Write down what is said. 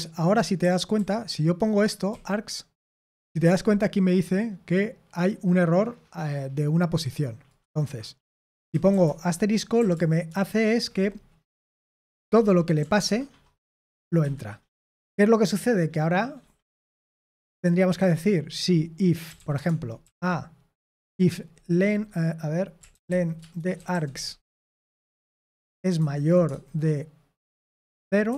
Ahora si te das cuenta, si yo pongo esto, args, si te das cuenta aquí me dice que hay un error de una posición. Entonces, si pongo asterisco, lo que me hace es que todo lo que le pase lo entra. ¿Qué es lo que sucede? Que ahora tendríamos que decir si if, por ejemplo, if len de args es mayor de 0,